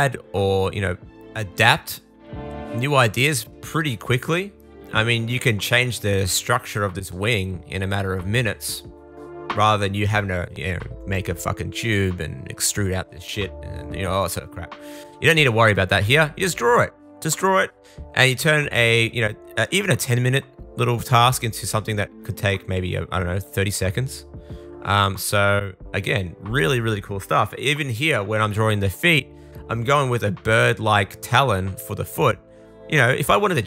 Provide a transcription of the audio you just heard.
or, you know, adapt new ideas pretty quickly. I mean, you can change the structure of this wing in a matter of minutes, rather than you having to, you know, make a fucking tube and extrude out this shit and, you know, all that sort of crap. You don't need to worry about that here. You just draw it. Just draw it, and you turn a, you know, even a 10-minute little task into something that could take maybe, I don't know, 30 seconds. So again, really, really cool stuff. Even here, when I'm drawing the feet, I'm going with a bird-like talon for the foot. You know, if I wanted to